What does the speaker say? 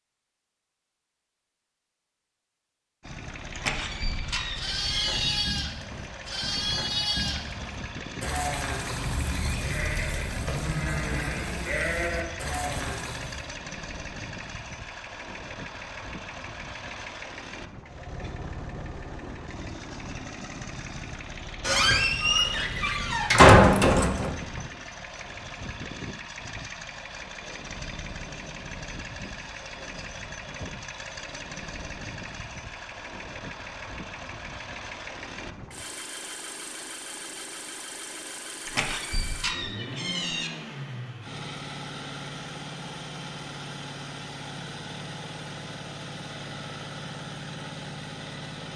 (no speech)